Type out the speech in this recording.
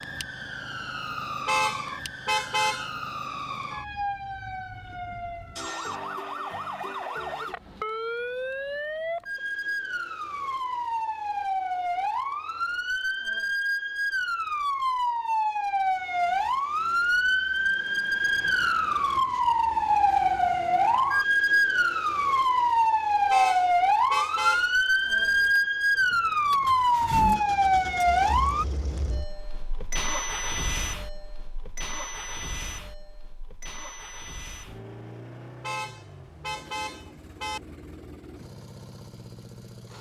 (no speech)